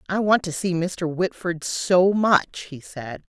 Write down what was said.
"I want to see Mr. Whitford so much," he said.